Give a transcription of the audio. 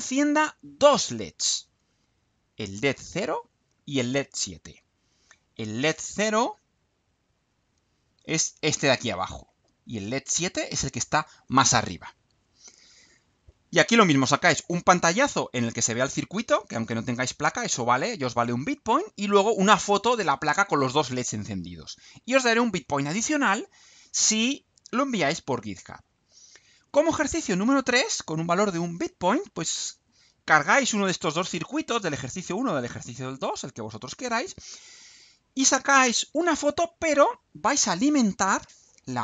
encienda dos LEDs, el LED 0 y el LED 7. El LED 0 es este de aquí abajo y el LED 7 es el que está más arriba. Y aquí lo mismo, sacáis un pantallazo en el que se vea el circuito, que aunque no tengáis placa, eso vale, ya os vale un bitpoint, y luego una foto de la placa con los dos LEDs encendidos. Y os daré un bitpoint adicional si lo enviáis por GitHub. Como ejercicio número 3, con un valor de un bitpoint, pues cargáis uno de estos dos circuitos, del ejercicio 1 o del ejercicio 2, el que vosotros queráis, y sacáis una foto, pero vais a alimentar